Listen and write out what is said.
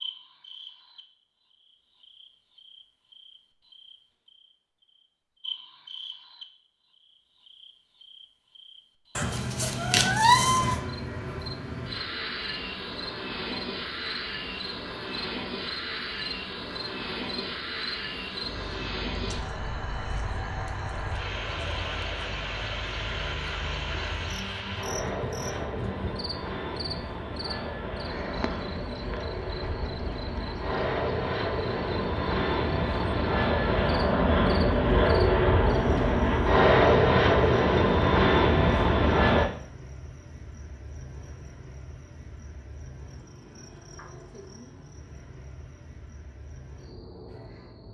(no speech)